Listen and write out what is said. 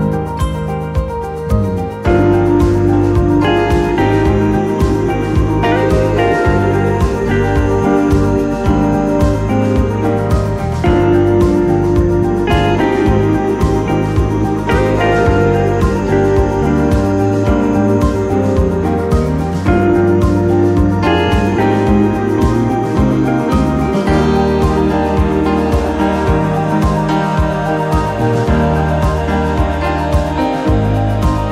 (no speech)